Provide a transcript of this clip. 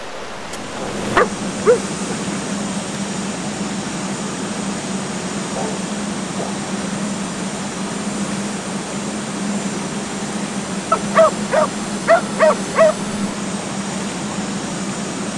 (no speech)